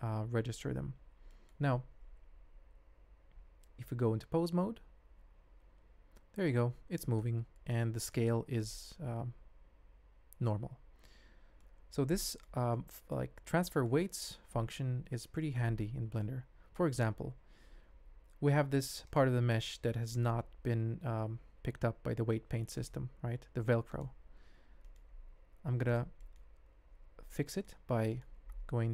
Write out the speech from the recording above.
register them. Now, if we go into pose mode, there you go, it's moving and the scale is normal. So this like transfer weights function is pretty handy in Blender. For example, we have this part of the mesh that has not been picked up by the weight paint system, right? The Velcro. I'm gonna fix it by going